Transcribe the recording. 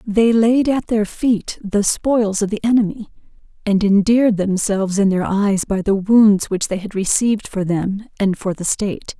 They laid at their feet the spoils of the enemy, and endeared themselves in their eyes by the wounds which they had received for them and for the state.